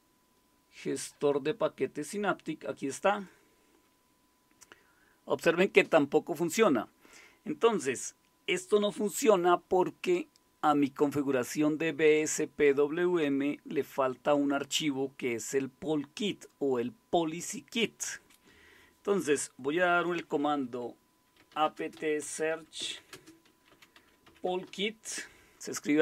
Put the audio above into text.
Gestor de paquetes Synaptic, aquí está. Observen que tampoco funciona. Entonces, esto no funciona porque a mi configuración de BSPWM le falta un archivo que es el polkit o el policykit. Entonces, voy a dar el comando apt search polkit, se escribe